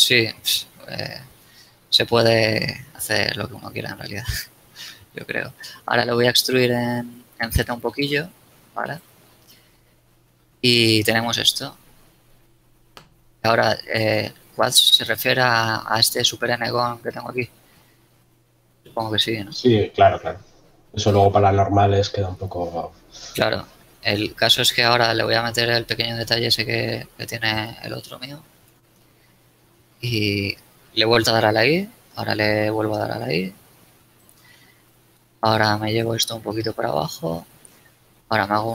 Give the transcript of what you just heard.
Sí, se puede hacer lo que uno quiera en realidad, yo creo. Ahora lo voy a extruir en Z un poquillo, ¿vale? Y tenemos esto. Ahora, ¿Quads se refiere a este super N-Gon que tengo aquí? Supongo que sí, ¿no? Sí, claro, claro. Eso luego para las normales queda un poco... Claro. El caso es que ahora le voy a meter el pequeño detalle ese que tiene el otro mío. Y le he vuelto a dar a la I. Ahora le vuelvo a dar a la I. Ahora me llevo esto un poquito para abajo. Ahora me hago